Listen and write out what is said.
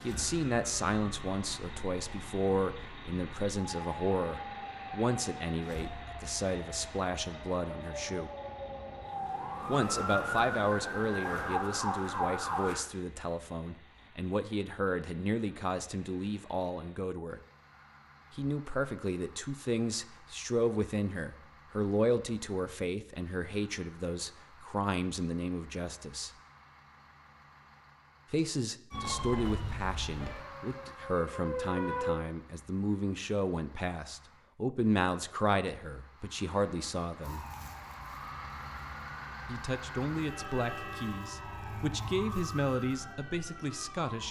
He had seen that silence once or twice before in the presence of a horror, once at any rate, at the sight of a splash of blood on her shoe. Once, about 5 hours earlier, he had listened to his wife's voice through the telephone, and what he had heard had nearly caused him to leave all and go to her. He knew perfectly that two things strove within her, her loyalty to her faith and her hatred of those crimes in the name of justice. Faces distorted with passion looked at her from time to time as the moving show went past. Open mouths cried at her, but she hardly saw them. He touched only its black keys, which gave his melodies a basically Scottish